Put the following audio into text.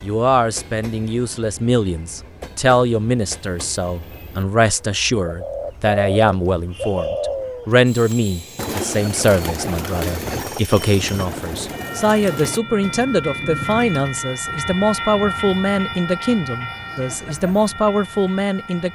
You are spending useless millions. Tell your ministers so, and rest assured that I am well informed. Render me the same service, my brother, if occasion offers. Sire, the superintendent of the finances is the most powerful man in the kingdom. This is the most powerful man in the